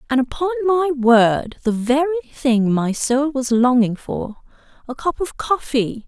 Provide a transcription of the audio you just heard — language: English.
And upon my word, the very thing my soul was longing for, a cup of coffee,